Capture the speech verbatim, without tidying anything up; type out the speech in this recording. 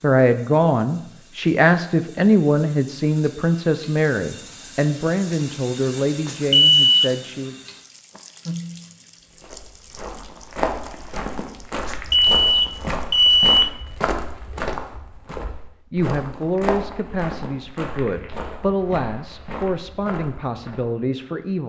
After I had gone, she asked if anyone had seen the Princess Mary, and Brandon told her Lady Jane had said she was... You have glorious capacities for good, but alas, corresponding possibilities for evil.